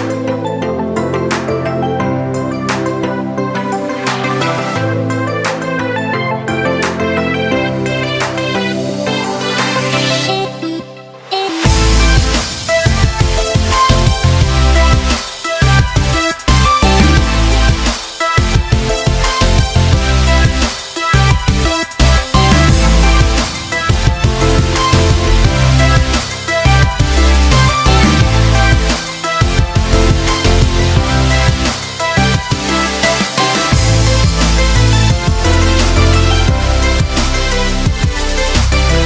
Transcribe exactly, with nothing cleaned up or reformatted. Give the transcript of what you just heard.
(no speech)